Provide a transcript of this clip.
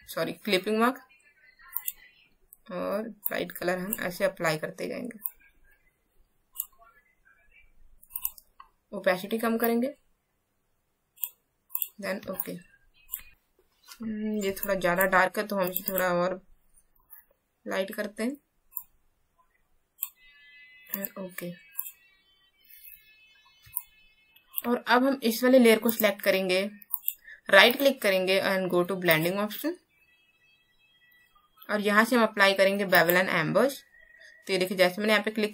Sorry clipping mark और bright colour हम ऐसे अप्लाई करते जाएंगे। ओपेसिटी कम करेंगे, देन ओके। ये थोड़ा ज्यादा डार्क है तो हम इसे थोड़ा और लाइट करते हैं, ओके। और अब हम इस वाले लेयर को सिलेक्ट करेंगे, राइट क्लिक करेंगे and go to blending option और यहाँ से हम अप्लाई करेंगे बेवल एंड एम्बर्स। तो ये देखिए जैसे मैंने यहाँ पे क्लिक